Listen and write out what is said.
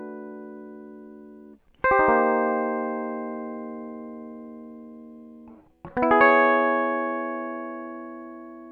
(no speech)